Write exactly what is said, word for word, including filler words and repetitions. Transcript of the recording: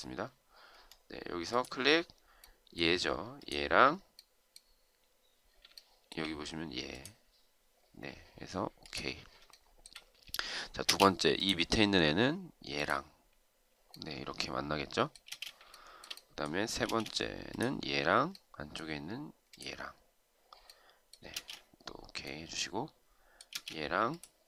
있습니다. 네, 여기서 클릭 얘죠. 얘랑 여기 보시면 얘. 네, 그래서 오케이. 자, 두 번째 이 밑에 있는 애는 얘랑 네, 이렇게 만나겠죠. 그 다음에 세 번째는 얘랑 안쪽에 있는 얘랑 네, 또 오케이 해주시고 얘랑